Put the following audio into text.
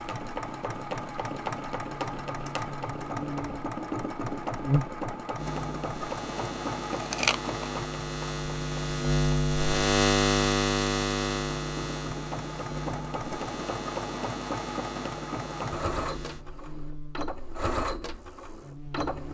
(no speech)